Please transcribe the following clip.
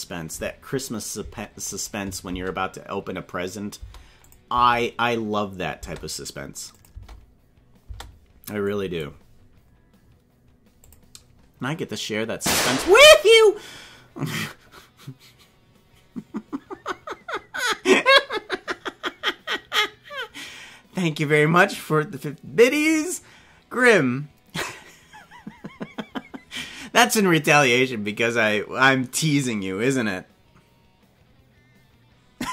suspense, that Christmas suspense when you're about to open a present. I love that type of suspense. I really do. And I get to share that suspense with you! Thank you very much for the 50 biddies, Grim. That's in retaliation because I'm teasing you, isn't it?